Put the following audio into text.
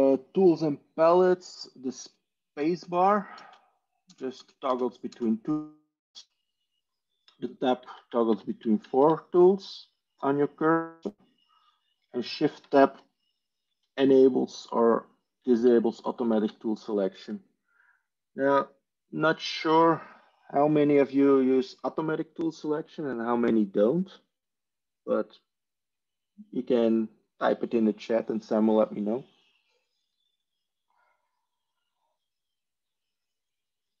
Tools and palettes, the space bar just toggles between tools. The tab toggles between 4 tools on your cursor. And Shift tab enables or disables automatic tool selection. Now, not sure how many of you use automatic tool selection and how many don't, but you can type it in the chat and Sam will let me know.